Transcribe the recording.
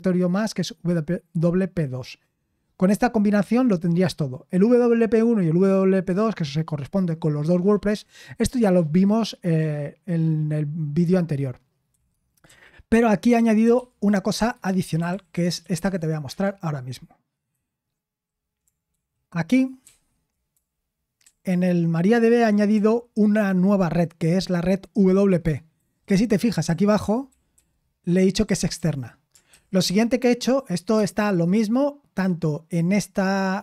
más, que es WP2. Con esta combinación lo tendrías todo. El WP1 y el WP2, que eso se corresponde con los dos WordPress, esto ya lo vimos en el vídeo anterior. Pero aquí he añadido una cosa adicional, que es esta que te voy a mostrar ahora mismo. Aquí, en el MariaDB he añadido una nueva red, que es la red WP, que si te fijas aquí abajo, le he dicho que es externa. Lo siguiente que he hecho, esto está lo mismo tanto en esta